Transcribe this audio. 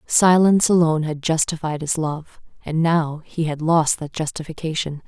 Silence alone had justified his love, and now he had lost that justification.